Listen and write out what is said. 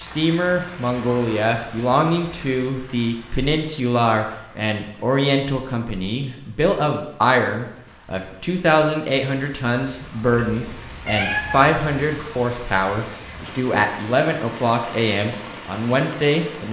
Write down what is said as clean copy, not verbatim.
Steamer Mongolia, belonging to the Peninsular and Oriental Company, built of iron of 2,800 tons burden and 500 horsepower, was due at 11 o'clock a.m. on Wednesday,